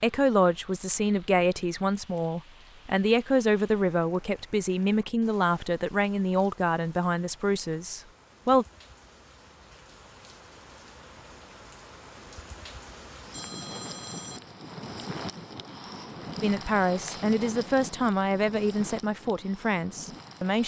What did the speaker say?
Echo Lodge was the scene of gaieties once more, and the echoes over the river were kept busy mimicking the laughter that rang in the old garden behind the spruces. Well, I've been at Paris, and it is the first time I have ever even set my foot in France.